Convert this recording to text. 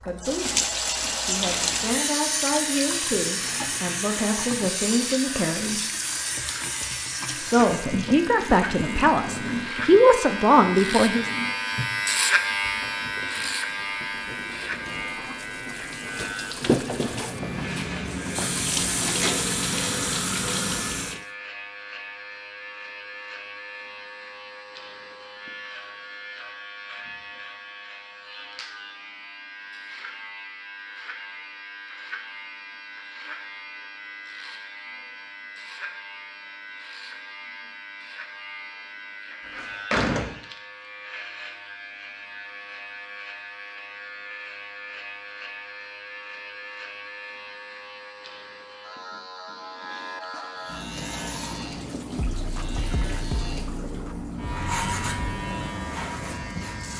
But please, you have to stand outside here too and look after the things in the carriage. So when he got back to the palace, he wasn't long before he...